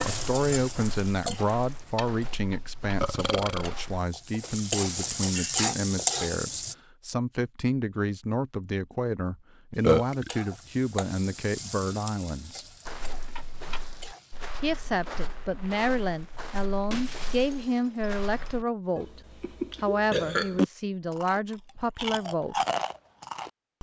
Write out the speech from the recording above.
Our story opens in that broad, far-reaching expanse of water which lies deep in blue between the two hemispheres, some 15 degrees north of the equator, in the latitude of Cuba and the Cape Verde Islands. He accepted, but Maryland alone gave him her electoral vote. However, he received a large popular vote.